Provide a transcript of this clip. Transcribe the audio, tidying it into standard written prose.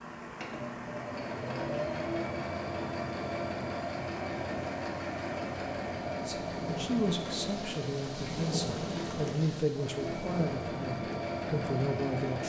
She was exceptionally apprehensive when anything was required of her, and for no more than a